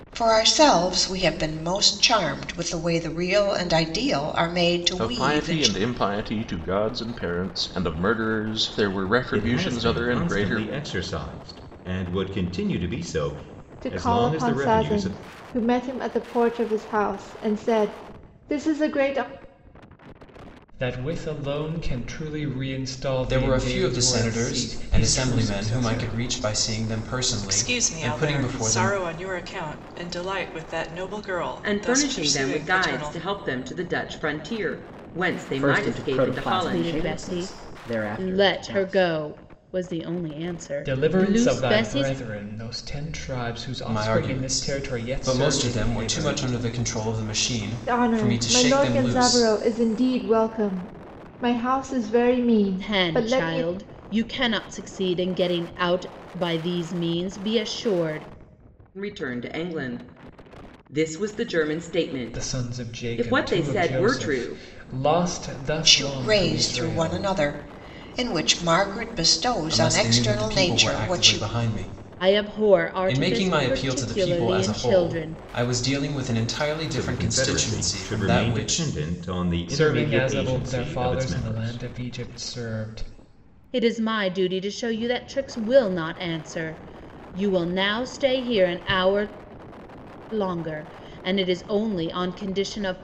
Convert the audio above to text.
For ourselves, we have been most charmed with the way the real and ideal are made to weave. Of piety and impiety to gods and parents, and of murderers, there were retributions other and greater. Exercised, and would continue to be so, to as long as the revenues of... who met him at the porch of his house, and said, "This is a great..." That with alone can truly reinstall. There were a few of the senators and assemblymen whom I could reach by seeing them personally. Excuse me, Albert, sorrow on your account, and delight with that noble girl, and furnishing them with guides to help them to the Dutch frontier, whence they might escape into Holland. Let her go, was the only answer. Deliverance of thy brethren, those 10 tribes whose offspring in this territory yet serve. But most of them were too much under the control of the machine for me to shake them loose. My Lord Gonzaburo is indeed welcome. My house is very mean. But child, you cannot succeed in getting out by these means, be assured. Return to England. This was the German statement. The sons of Jacob, if what they said were true, lost thus long raised through one another, in which Margaret bestows on external nature what she... behind me. I abhor artifice, in making my appeal to the people as a whole, I was dealing with an entirely different constituency from that which, serving as of old their fathers in the land of Egypt served. It is my duty to show you that tricks will not answer. You will now stay here an hour longer, and it is only on condition of